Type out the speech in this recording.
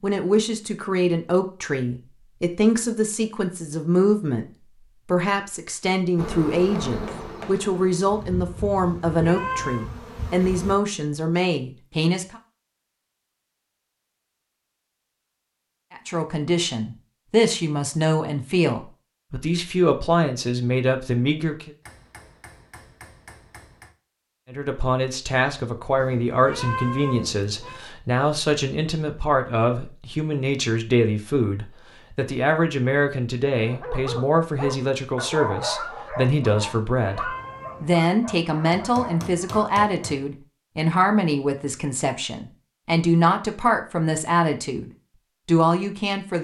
When it wishes to create an oak tree, it thinks of the sequences of movement, perhaps extending through ages, which will result in the form of an oak tree, and these motions are made. Pain is a natural condition. This you must know and feel. But these few appliances made up the meager kit entered upon its task of acquiring the arts and conveniences, now such an intimate part of human nature's daily food, that the average American today pays more for his electrical service than he does for bread. Then take a mental and physical attitude in harmony with this conception, and do not depart from this attitude. Do all you can for